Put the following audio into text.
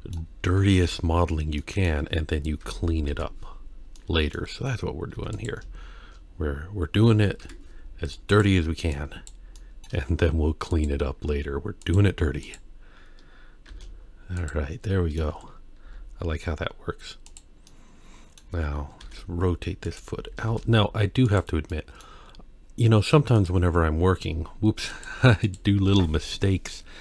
dirtiest modeling you can, and then you clean it up later. So that's what we're doing here. We're doing it as dirty as we can, and then we'll clean it up later. We're doing it dirty. All right, there we go. I like how that works. Now let's rotate this foot out. Now I do have to admit, you know, sometimes whenever I'm working, whoops, I do little mistakes